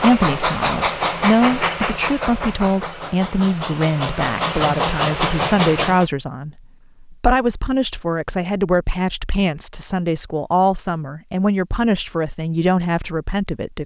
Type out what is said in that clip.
Anthony smiled. No, if the truth must be told, Anthony grinned back a lot of times with his Sunday trousers on. But I was punished for it because I had to wear patched pants to Sunday school all summer, and when you're punished for a thing, you don't have to repent of it,